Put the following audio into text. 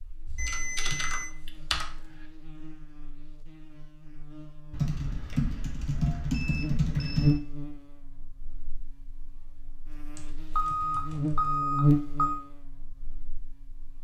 (no speech)